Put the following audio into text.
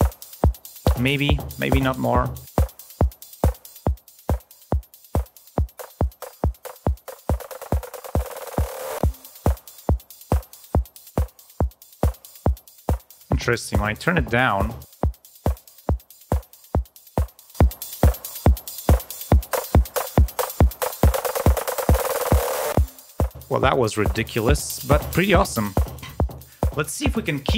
Maybe not more. Interesting, when I turn it down, well, that was ridiculous, but pretty awesome. Let's see if we can keep